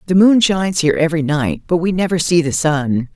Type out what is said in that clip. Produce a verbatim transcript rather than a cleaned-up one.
The moon shines here every night, but we never see the sun.